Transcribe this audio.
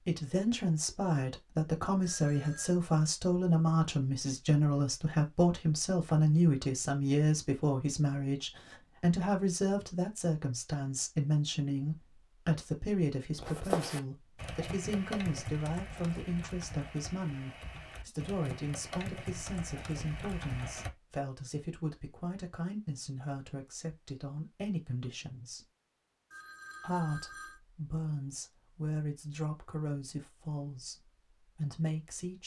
It then transpired that the commissary had so far stolen a march on Mrs. General as to have bought himself an annuity some years before his marriage, and to have reserved that circumstance in mentioning, at the period of his proposal, that his income was derived from the interest of his money. Mr. Dorrit, in spite of his sense of his importance, felt as if it would be quite a kindness in her to accept it on any conditions. Art burns where its drop corrosive falls, and makes each